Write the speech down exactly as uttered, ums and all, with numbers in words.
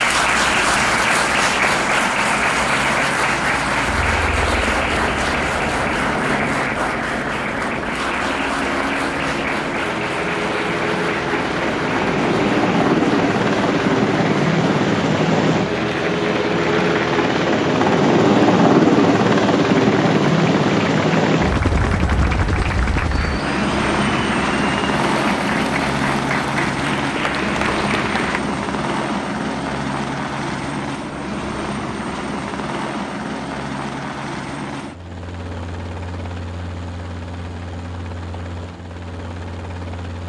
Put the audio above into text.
(no speech)